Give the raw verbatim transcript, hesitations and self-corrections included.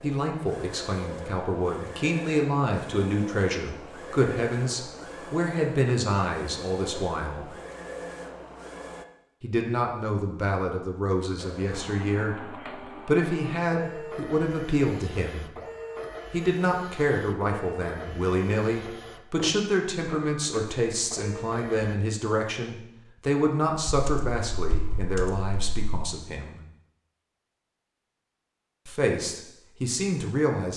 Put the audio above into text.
"Delightful!" exclaimed Cowperwood, keenly alive to a new treasure. Good heavens! Where had been his eyes all this while? He did not know the ballad of the roses of yesteryear, but if he had, it would have appealed to him. He did not care to rifle them willy-nilly, but should their temperaments or tastes incline them in his direction, they would not suffer vastly in their lives because of him. Faced, he seemed to realize